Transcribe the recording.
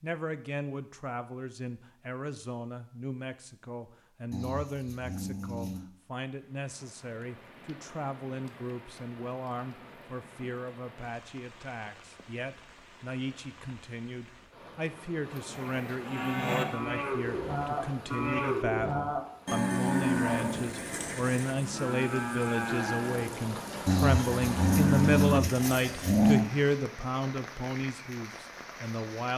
Never again would travelers in Arizona, New Mexico, and northern Mexico find it necessary to travel in groups and well armed for fear of Apache attacks. Yet, Naiche continued, I fear to surrender even more than I fear to continue the battle. On lonely ranches or in isolated villages awakened, trembling in the middle of the night to hear the pound of ponies' hooves and the wild